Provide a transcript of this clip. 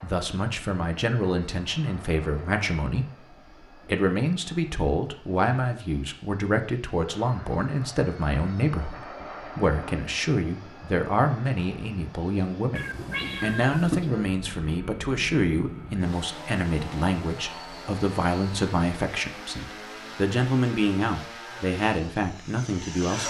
Thus much for my general intention in favor of matrimony. It remains to be told why my views were directed towards Longbourn instead of my own neighborhood, where I can assure you there are many amiable young women. And now nothing remains for me but to assure you, in the most animated language, of the violence of my affections. The gentlemen being out, they had in fact nothing to do else.